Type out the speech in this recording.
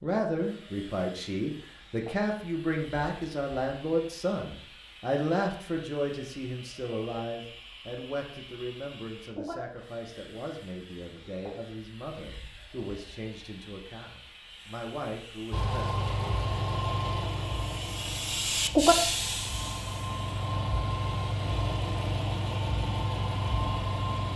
"Rather," replied she, "the calf you bring back is our landlord's son." I laughed for joy to see him still alive, and wept at the remembrance of the sacrifice that was made the other day of his mother, who was changed into a calf. My wife, who was present.